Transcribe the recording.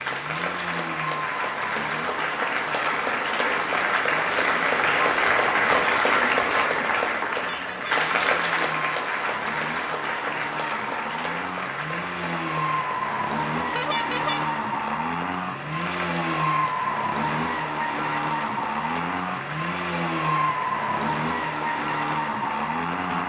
(no speech)